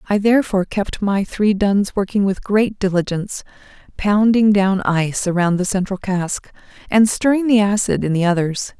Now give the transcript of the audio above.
I therefore kept my 3 duns working with great diligence, pounding down ice around the central cask, and stirring the acid in the others,